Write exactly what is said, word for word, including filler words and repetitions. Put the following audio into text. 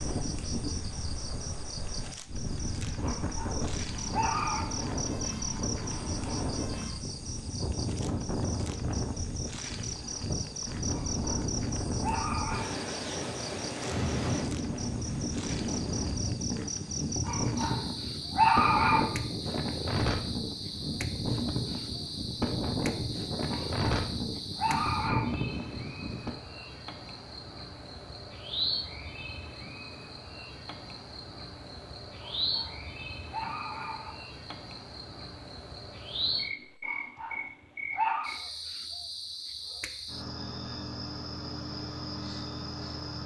(no speech)